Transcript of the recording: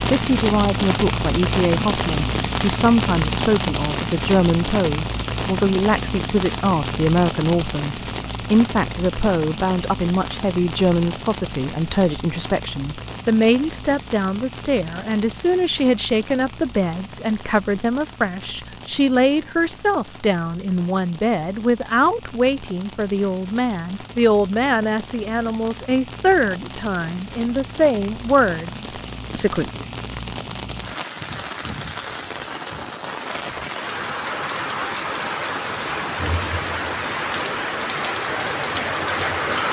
This he derived from a book by E.T.A. Hoffmann, who sometimes is spoken of as the German Poe, although he lacks the exquisite art of the American author. In fact, is a Poe bound up in much heavy German philosophy and turgid introspection. The maiden stepped down the stair, and as soon as she had shaken up the beds and covered them afresh, she laid herself down in one bed without waiting for the old man. The old man asked the animals a third time in the same words. Sequel.